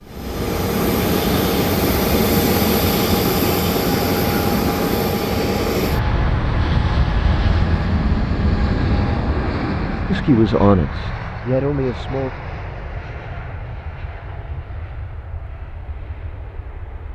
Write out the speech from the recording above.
Whiskey was honest. He had only a small